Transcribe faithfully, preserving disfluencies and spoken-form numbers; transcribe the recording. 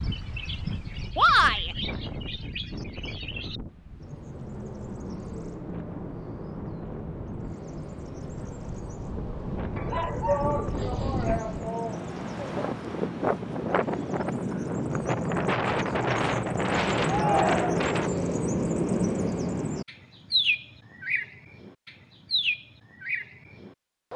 Why?